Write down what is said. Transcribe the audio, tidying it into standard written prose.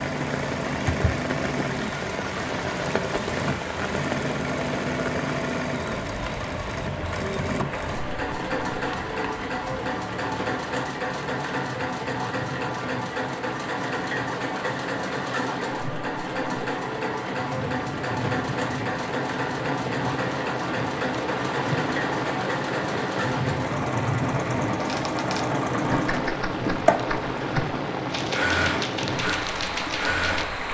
(no speech)